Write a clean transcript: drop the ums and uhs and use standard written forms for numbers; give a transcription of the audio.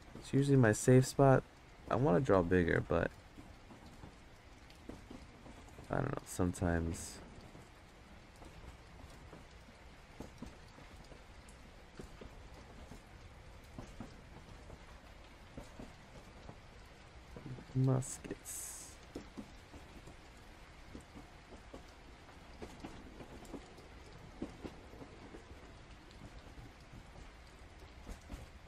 It's usually my safe spot. I want to draw bigger, but I don't know, sometimes muskets.